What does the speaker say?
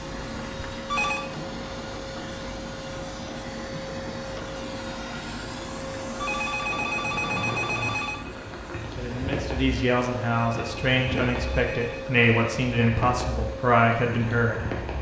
And in the midst of these yells and howls, a strange, unexpected, nay, what seemed an impossible cry had been heard.